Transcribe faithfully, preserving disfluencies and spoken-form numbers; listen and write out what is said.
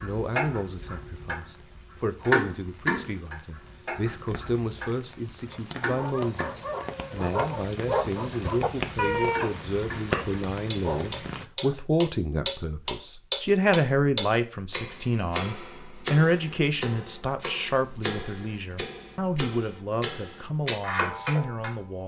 No animals are sacrificed, for according to the priestly writing, this custom was first instituted by Moses. Men, by their sins and willful failure to observe these benign laws, were thwarting that purpose. She had had a harried life from sixteen on, and her education had stopped sharply with her leisure. How he would have loved to have come along and seen her on the wall,